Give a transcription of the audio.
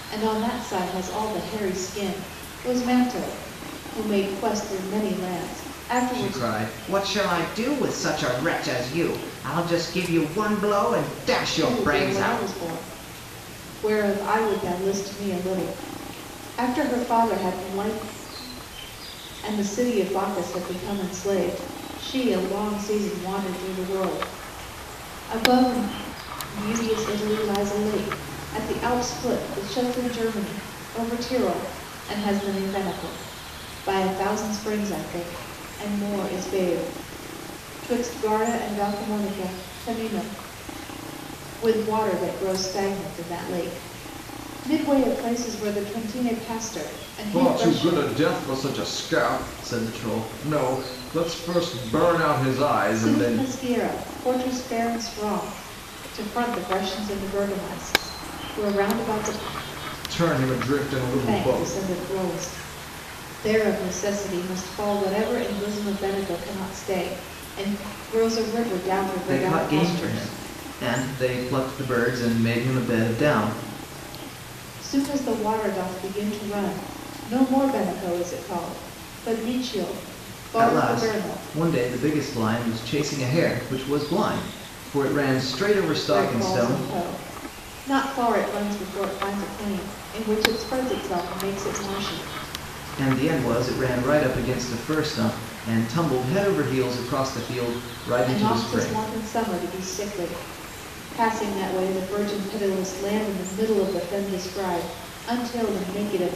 and on that side has all the hairy skin, was Manto, who made quest through many lands. Afterwards, she cried, "What shall I do with such a wretch as you? I'll just give you one blow and dash your brains out." Whereof I would thou list to me a little. After her father had enlightened, and the city of Bacchus had become enslaved, she a long season wandered through the world. Above in beauteous Italy lies a lake, at the Alps foot it shuts in Germany, over Tyrol, and has the name Venacle. By 1,000 springs, I think, and more is bathed. Twixt Garda and Valcamonica, Tamino, with water that grows stagnant in that lake. Midway are places where the Trentine pasture and far too good a death for such a scalp, said the troll. No, let's first burn out his eyes and then... Peschiera, fortress fair and strong, to front the Brescians and the Bergamasques, who are round about the... Turn him adrift in a little boat. Descended flows. There of necessity must fall whatever in bosom of Veneto cannot stay, and grows a river down for They caught game for him, and they plucked the birds and made him a bed of down. Soon as the water doth begin to run, no more Veneco is it called, but Riccio, At last, one day the biggest lion was chasing a hare, which was blind, for it ran straight over stock and stone. Not far it runs before it finds a plain, in which it spreads itself and makes it marshy. And the end was, it ran right up against a fir stump, and tumbled head over heels across the field, right into the spring. And oft 'tis wont in summer to be sickly. Passing that way, the virgin pitiless land in the middle of the fen described, untilled and naked of